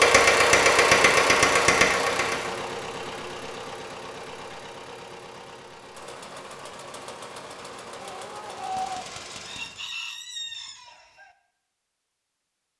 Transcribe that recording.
(no speech)